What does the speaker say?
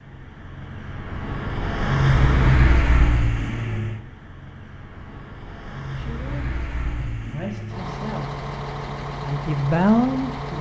Nice test out. Thank you, bound.